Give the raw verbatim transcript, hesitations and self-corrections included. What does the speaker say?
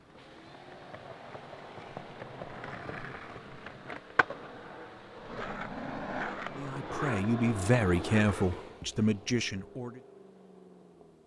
I pray you be very careful. The magician ordered.